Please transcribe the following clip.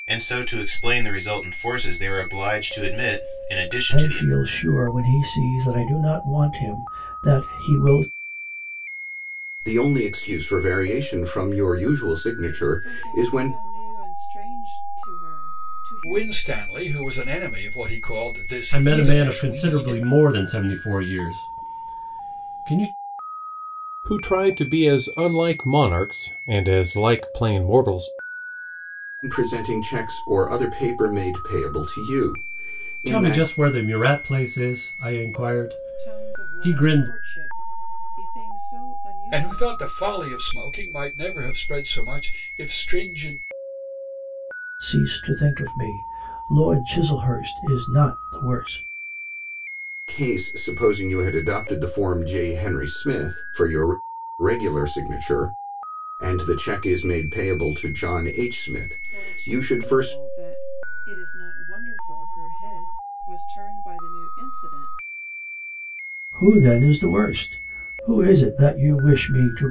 and so to explain the resultant forces they were obliged to admit, in addition to the... I feel sure when he sees that I do not want him, that he will... The only excuse for variation from your usual signature is when... Winstanley, who was an enemy of what he called this... I met a man of considerably more than 74 years. Can you... Who tried to be as unlike monarchs, and as like plain mortals... presenting checks or other paper made payable to you. Tell me just where the Murat place is, I inquired. He grinned. And who thought the folly of smoking might never have spread so much if stringent... Cease to think of me. Lord Chislehurst is not the worst. Case, supposing you had adopted the form J. Henry Smith for your regular signature, and the check is made payable to John H. Smith, you should first... That it is not wonderful her head was turned by the new incident. Who then is the worst? Who is it that you wish me to...